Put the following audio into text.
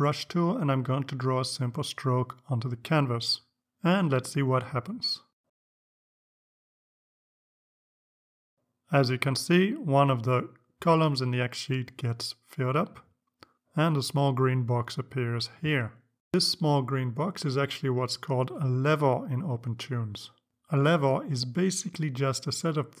brush tool and I'm going to draw a simple stroke onto the canvas. And let's see what happens. As you can see, one of the columns in the X sheet gets filled up and a small green box appears here. This small green box is actually what's called a level in OpenTunes. A level is basically just a set of